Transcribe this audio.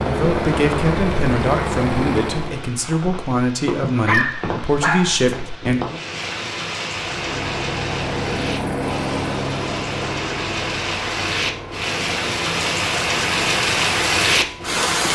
Philip gave Captain Penardoc from whom they took a considerable quantity of money, a Portuguese ship, and